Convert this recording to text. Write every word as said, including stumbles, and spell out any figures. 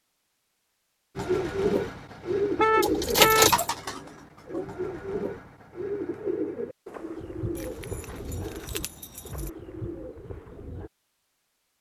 (no speech)